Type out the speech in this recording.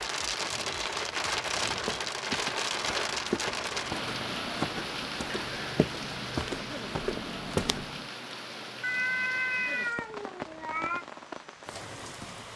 (no speech)